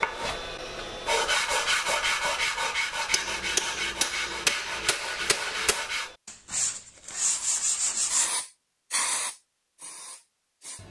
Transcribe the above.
(no speech)